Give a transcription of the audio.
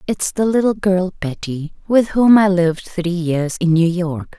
It's the little girl Betty, with whom I lived 3 years in New York.